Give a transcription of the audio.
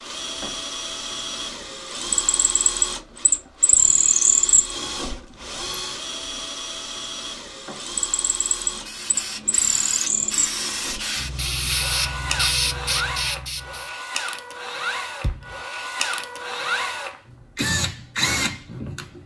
(no speech)